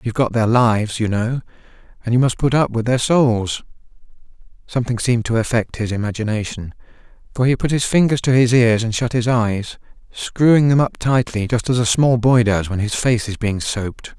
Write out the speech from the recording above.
You've got their lives, you know, and you must put up with their souls." Something seemed to affect his imagination, for he put his fingers to his ears and shut his eyes, screwing them up tightly just as a small boy does when his face is being soaped.